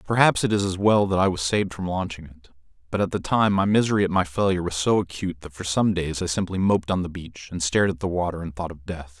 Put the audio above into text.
Perhaps it is as well that I was saved from launching it, but at the time my misery at my failure was so acute that for some days I simply moped on the beach and stared at the water and thought of death.